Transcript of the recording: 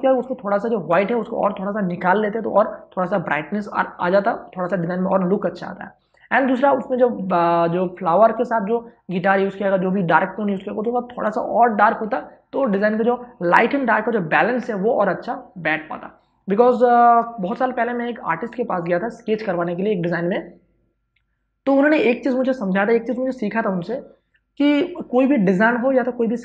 क्या उसको थोड़ा सा जो व्हाइट है उसको और थोड़ा सा निकाल लेते तो और थोड़ा सा ब्राइटनेस आ जाता, थोड़ा सा डिजाइन में और लुक अच्छा आता है। एंड दूसरा उसमें जो फ्लावर के साथ जो गिटार यूज़ किया गया, जो भी डार्क टोन यूज़ किया गया, तो थोड़ा सा और डार्क होता तो डिज़ाइन का जो लाइट एंड डार्क का जो बैलेंस है वो और अच्छा बैठ पाता। बिकॉज बहुत साल पहले मैं एक आर्टिस्ट के पास गया था स्केच करवाने के लिए एक डिज़ाइन में, तो उन्होंने एक चीज़ मुझे समझाया था, एक चीज़ मुझे सीखा था उनसे कि कोई भी डिज़ाइन हो या तो कोई भी